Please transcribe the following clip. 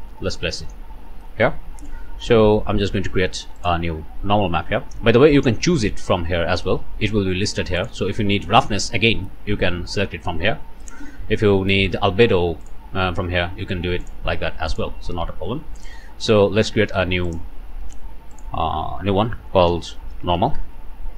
let's place it here. So I'm just going to create a new normal map here. By the way, you can choose it from here as well. It will be listed here. So if you need roughness, again, you can select it from here. If you need albedo from here, you can do it like that as well. So not a problem. So let's create a new one called normal.